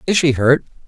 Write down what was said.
Is she hurt?